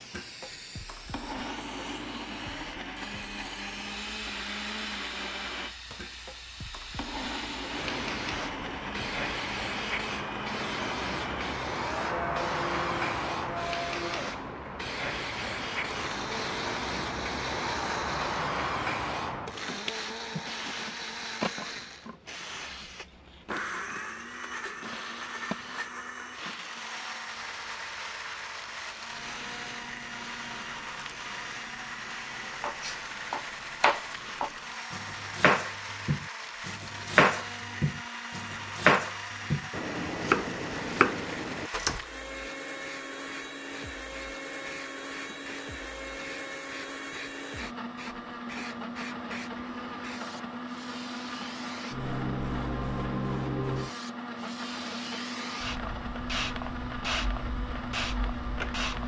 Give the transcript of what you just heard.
(no speech)